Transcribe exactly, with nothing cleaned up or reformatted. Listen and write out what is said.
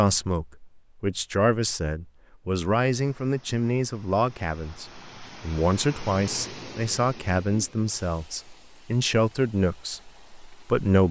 smoke, which Jarvis said was rising from the chimneys of log cabins, and once or twice they saw cabins themselves in sheltered nooks, but no